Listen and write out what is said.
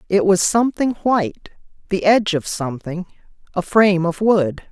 It was something white, the edge of something, a frame of wood.